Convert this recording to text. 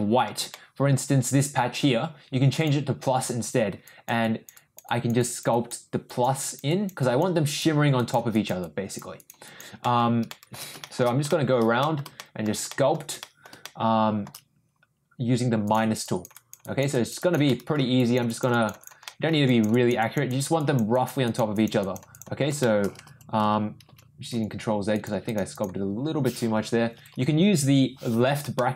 white. For instance, this patch here, you can change it to plus instead, and I can just sculpt the plus in because I want them shimmering on top of each other, basically. So I'm just going to go around and just sculpt using the minus tool. Okay, so it's going to be pretty easy. You don't need to be really accurate. You just want them roughly on top of each other. Okay, so just using Control Z because I think I sculpted a little bit too much there. You can use the left bracket